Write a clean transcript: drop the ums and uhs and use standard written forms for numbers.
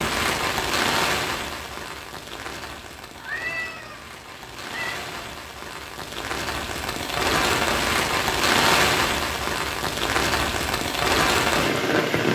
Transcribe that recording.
(no speech)